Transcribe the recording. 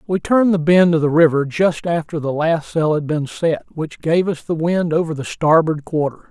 We turned the bend of the river just after the last sail had been set, which gave us the wind over the starboard quarter.